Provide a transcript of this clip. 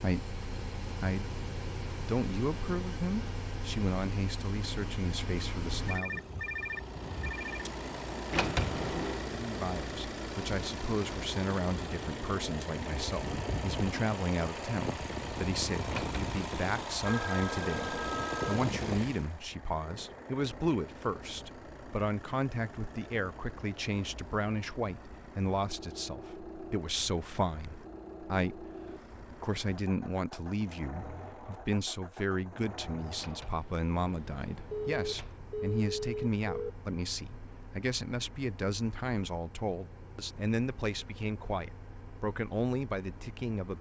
I don't you approve of him?" she went on hastily, searching his face for the smile that buyers, which I suppose were sent around to different persons like myself. "He's been traveling out of town, but he said he'd be back some time today. I want you to meet him." She paused. It was blue at first, but on contact with the air quickly changed to brownish white and lost itself. It was so fine. Of course I didn't want to leave you. You've been so very good to me since Papa and Mama died. "Yes, and he has taken me out. Let me see. I guess it must be 12 times all told." And then the place became quiet, broken only by the ticking of a